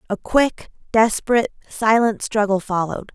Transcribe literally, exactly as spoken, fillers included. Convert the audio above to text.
A quick, desperate, silent struggle followed.